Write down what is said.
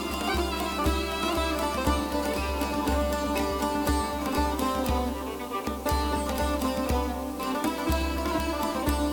(no speech)